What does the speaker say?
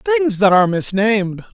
Things that are misnamed.